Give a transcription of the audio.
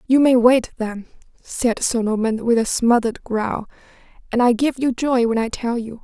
"You may wait, then," said Solomon with a smothered growl, "and I give you joy when I tell you.